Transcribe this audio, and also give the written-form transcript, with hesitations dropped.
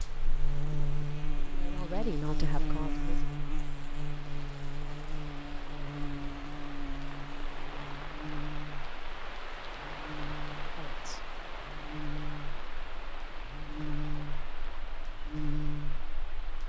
Right already not to have cause for his grief. Poets.